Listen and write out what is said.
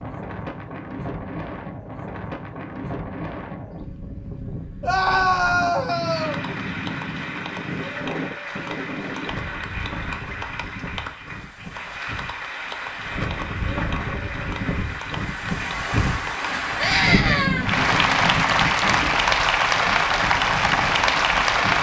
(no speech)